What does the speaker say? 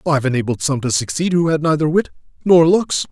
I've enabled some to succeed who had neither wit nor looks.